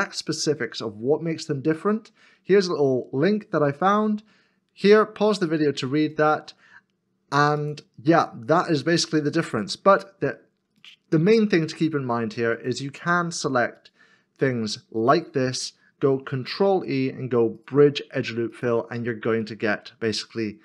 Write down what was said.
specifics of what makes them different, here's a little link that I found. Here, pause the video to read that. And yeah, that is basically the difference. But the main thing to keep in mind here is you can select things like this, go Control E and go Bridge Edge Loop Fill, and you're going to get basically